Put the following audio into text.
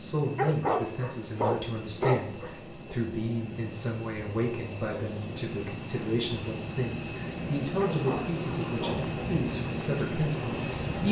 soul limits the senses in order to understand, through being in some way awakened by them to the consideration of those things, the intelligible species of which it conceives from separate principles, even